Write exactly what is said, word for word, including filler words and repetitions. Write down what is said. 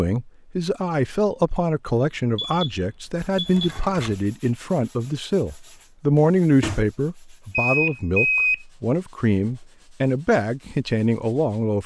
his eye fell upon a collection of objects that had been deposited in front of the sill. The morning newspaper, a bottle of milk, one of cream, and a bag containing a long loaf